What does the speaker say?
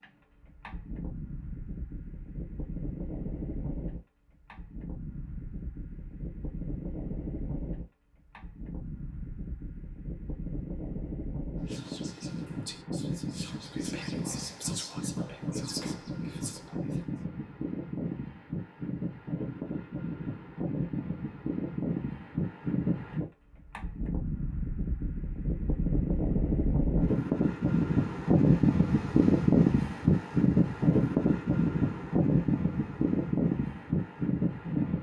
(no speech)